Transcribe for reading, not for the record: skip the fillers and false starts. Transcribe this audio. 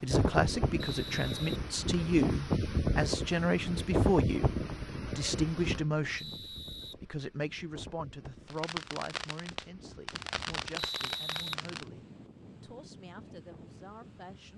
It is a classic because it transmits to you, as generations before you, distinguished emotion, because it makes you respond to the throb of life more intensely, more justly, and more nobly. Toss me after the bizarre fashion